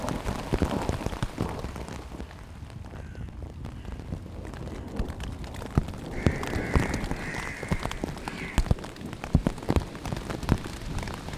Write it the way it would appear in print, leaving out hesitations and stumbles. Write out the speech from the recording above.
(no speech)